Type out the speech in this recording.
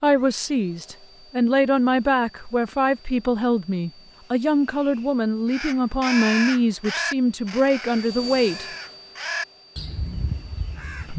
I was seized and laid on my back where 5 people held me, a young colored woman leaping upon my knees which seemed to break under the weight.